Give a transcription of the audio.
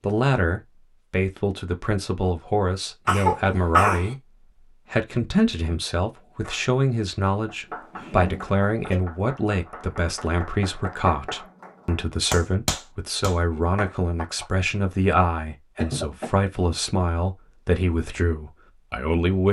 The latter, faithful to the principle of Horace, nil admirari, had contented himself with showing his knowledge by declaring in what lake the best lampreys were caught, and to the servant, with so ironical an expression of the eye, and so frightful a smile, that he withdrew. "I only wish